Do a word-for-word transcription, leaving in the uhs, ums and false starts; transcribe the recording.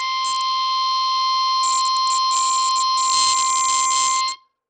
(no speech)